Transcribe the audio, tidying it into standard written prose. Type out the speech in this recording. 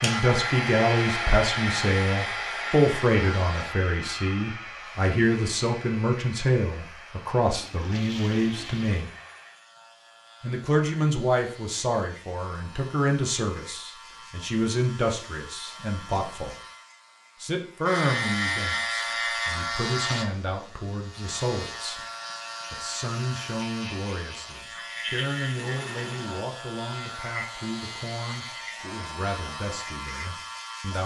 And dusky galleys passing sail, full freighted on a fairy sea, I hear the silken merchants hail across the ringing waves to me. And the clergyman's wife was sorry for her and took her into service, and she was industrious and thoughtful. Sit firm when you dance, and he put his hand out toward the soles. The sun shone gloriously. Karen and the old lady walked along the path through the corn. It was rather dusty there.